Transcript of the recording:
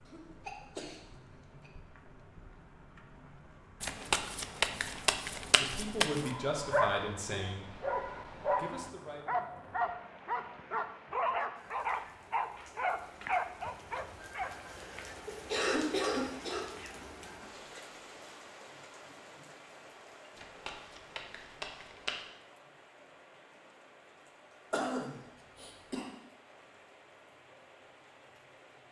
People would be justified in saying, give us the right...